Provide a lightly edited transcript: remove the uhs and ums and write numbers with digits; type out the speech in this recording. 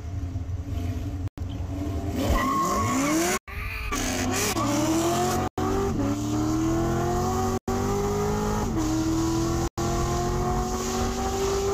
(no speech)